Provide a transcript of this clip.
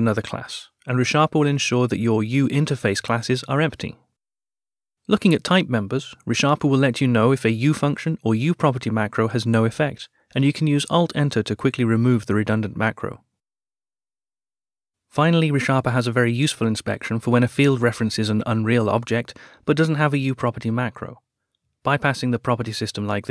another class, and ReSharper will ensure that your uInterface classes are empty. Looking at type members, ReSharper will let you know if a uFunction or uProperty macro has no effect, and you can use Alt-Enter to quickly remove the redundant macro. Finally, ReSharper has a very useful inspection for when a field references an unreal object but doesn't have a uProperty macro. Bypassing the property system like